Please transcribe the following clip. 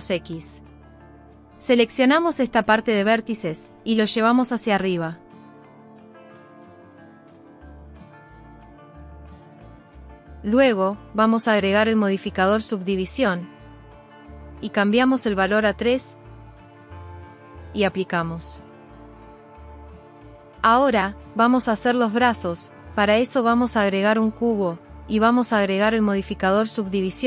X. Seleccionamos esta parte de vértices y lo llevamos hacia arriba. Luego, vamos a agregar el modificador subdivisión y cambiamos el valor a 3 y aplicamos. Ahora, vamos a hacer los brazos. Para eso vamos a agregar un cubo y vamos a agregar el modificador subdivisión.